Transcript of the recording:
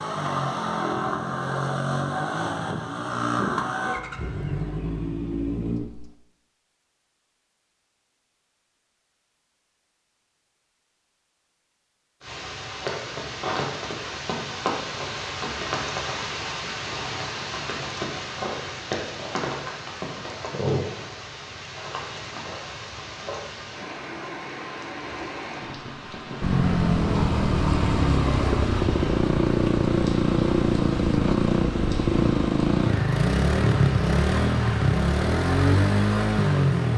(no speech)